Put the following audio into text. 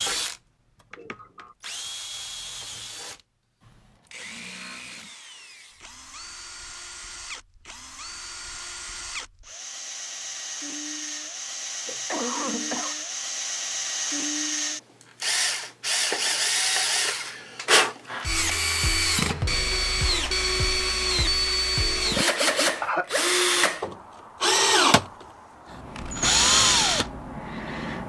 (no speech)